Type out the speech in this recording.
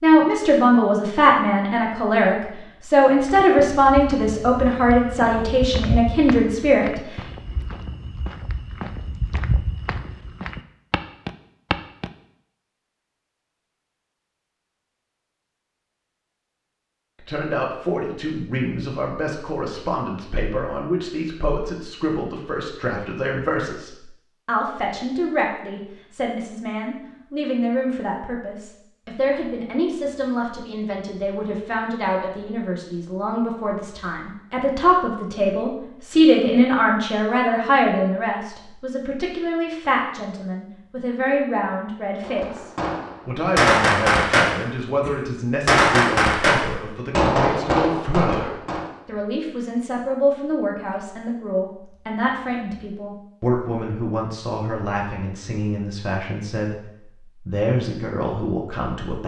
Now, Mr. Bungle was a fat man and a choleric, so instead of responding to this open-hearted salutation in a kindred spirit, turned out 42 reams of our best correspondence paper on which these poets had scribbled the first draft of their verses. "I'll fetch him directly," said Mrs. Mann, leaving the room for that purpose. If there had been any system left to be invented, they would have found it out at the universities long before this time. At the top of the table, seated in an armchair rather higher than the rest, was a particularly fat gentleman with a very round, red face. What I want to have determined is whether it is necessary or proper for the complaints to go further. The relief was inseparable from the workhouse and the gruel, and that frightened people. A workwoman who once saw her laughing and singing in this fashion said, "There's a girl who will come to a